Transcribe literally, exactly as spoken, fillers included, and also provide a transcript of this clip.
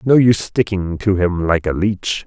No use sticking to him like a leech.